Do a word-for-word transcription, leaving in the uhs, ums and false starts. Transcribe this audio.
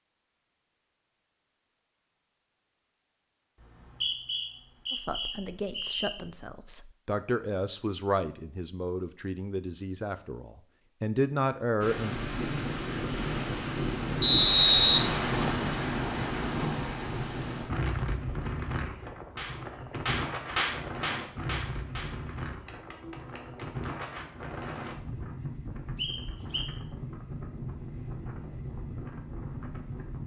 Up, and the gates shut themselves. Doctor S was right in his mode of treating the disease after all, and did not err in...